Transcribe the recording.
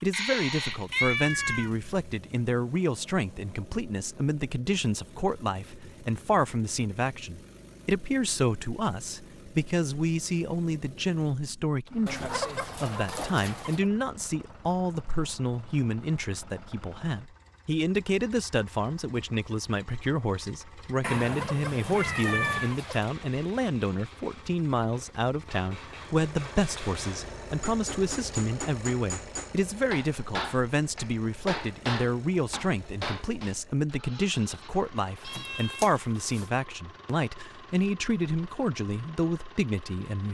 It is very difficult for events to be reflected in their real strength and completeness amid the conditions of court life and far from the scene of action. It appears so to us because we see only the general historic interest of that time and do not see all the personal human interest that people have. He indicated the stud farms at which Nicholas might procure horses, recommended to him a horse dealer in the town and a landowner 14 miles out of town who had the best horses, and promised to assist him in every way. It is very difficult for events to be reflected in their real strength and completeness amid the conditions of court life and far from the scene of action. And he treated him cordially, though with dignity and